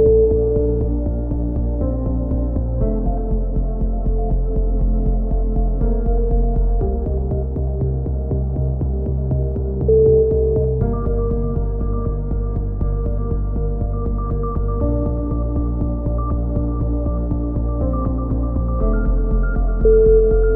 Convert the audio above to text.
(no speech)